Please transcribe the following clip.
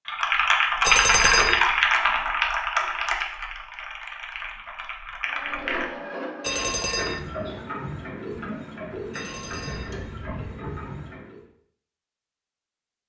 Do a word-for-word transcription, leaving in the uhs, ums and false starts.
(no speech)